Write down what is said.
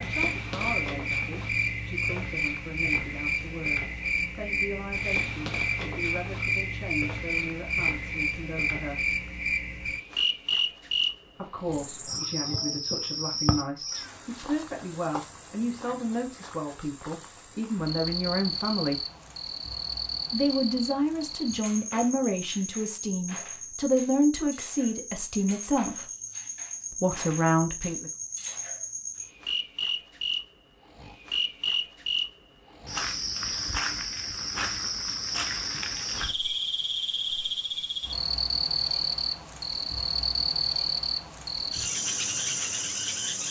She thought to him for a minute without a word. Faint realisation of the irrevocable change so near at hand sweetened over her. Of course, she added with a touch of laughing malice, it's perfectly well, and you seldom notice well people, even when they're in your own family. They were desirous to join admiration to esteem, till they learned to exceed esteem itself. What a round pink...